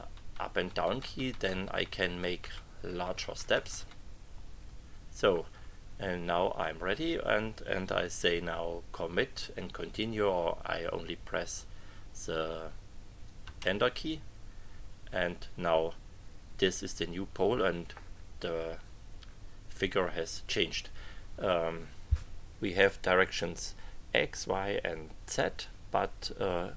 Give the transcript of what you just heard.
up and down key, then I can make larger steps. So, and now I'm ready, and I say now commit and continue, or I only press the enter key, and now this is the new pole and the figure has changed. We have directions X, Y and Z, but